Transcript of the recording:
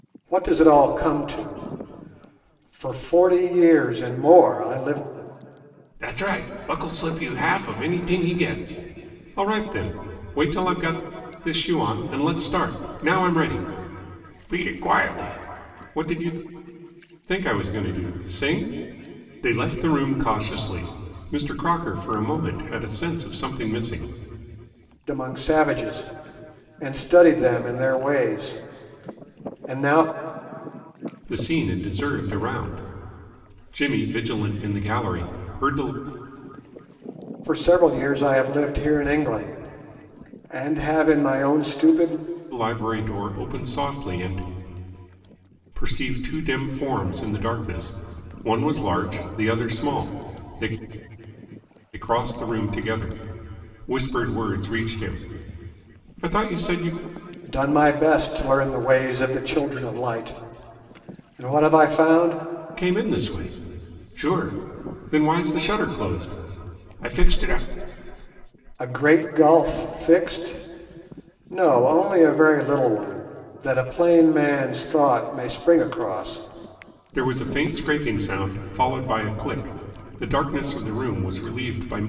What does it all come to? For 40 years and more I lived... That's right. Buck'll slip you half of anything he gets. All right then. Wait till I've got this shoe on and let's start. Now I'm ready. Beat it quietly. What did you think I was going to do? Sing? They left the room cautiously. Mr. Crocker for a moment had a sense of something missing. Among savages, and studied them in their ways. And now... The scene had deserted around. Jimmy, vigilant in the gallery, heard the... For several years I have lived here in England, and have in my own stupid... The library door opened softly and perceived two dim forms in the darkness. One was large, the other small. They crossed the room together. Whispered words reached him. I thought you said you... Done my best to learn the ways of the children of light. And what have I found? Came in this way. Sure. Then why's the shutter closed? I fixed it up. A great gulf fixed? No, only a very little one, that a plain man's thought may spring across. There was a faint scraping sound, followed by a click. The darkness of the room was relieved by